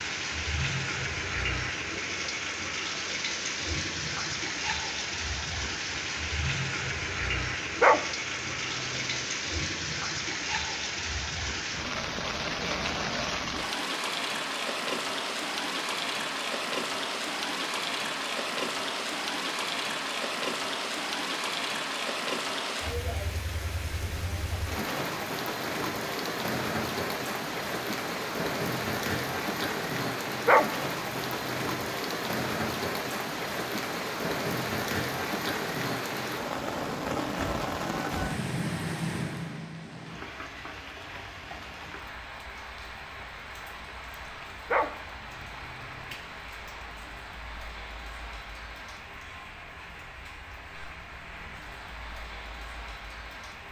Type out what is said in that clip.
(no speech)